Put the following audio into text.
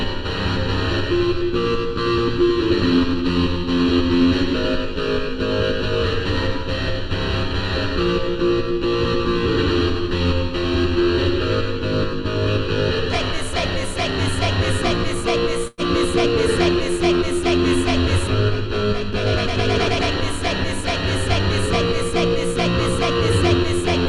(no speech)